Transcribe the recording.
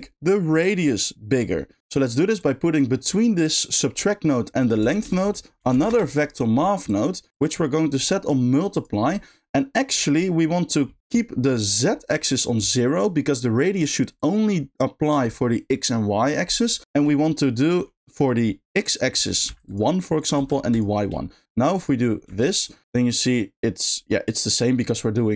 the radius bigger. So let's do this by putting between this subtract node and the length node another vector math node, which we're going to set on multiply. And actually we want to keep the z-axis on 0 because the radius should only apply for the x and y axis. And we want to do for the x-axis 1, for example, and the y1. Now if we do this, then you see it's the same because we're doing